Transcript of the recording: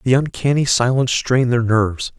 The uncanny silence strained their nerves.